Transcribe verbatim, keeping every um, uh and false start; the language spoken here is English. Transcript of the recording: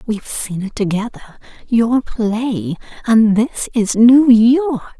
We've seen it together, your play, and this is New York.